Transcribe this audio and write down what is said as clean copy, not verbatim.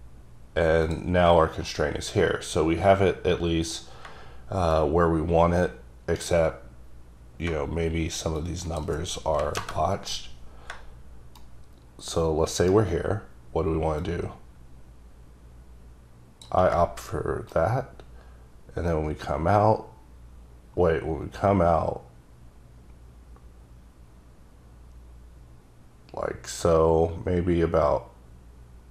and now our constraint is here. So we have it at least where we want it, except, you know, maybe some of these numbers are botched. So let's say we're here. What do we want to do? I opt for that. And then when we come out, when we come out, like so, maybe about